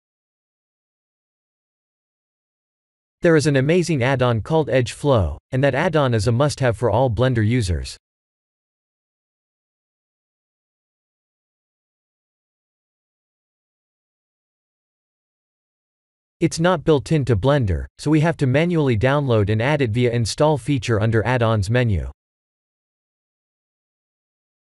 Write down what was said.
There is an amazing add-on called Edge Flow, and that add-on is a must-have for all Blender users. It's not built into Blender, so we have to manually download and add it via Install feature under Add-ons menu.